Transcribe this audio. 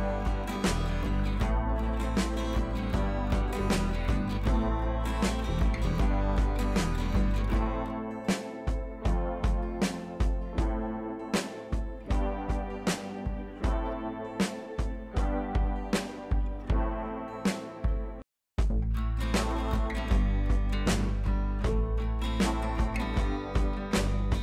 (no speech)